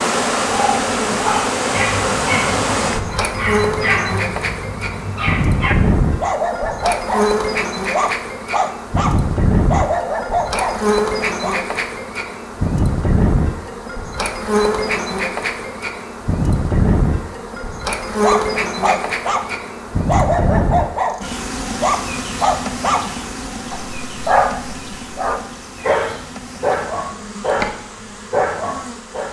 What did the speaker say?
(no speech)